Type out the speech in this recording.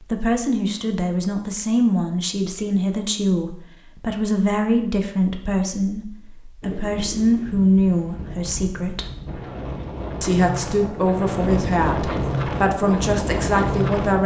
The person who stood there was not the same one she had seen hitherto, but was a very different person, a person who knew her secret. She had stooped over for his hat, but from just exactly what direction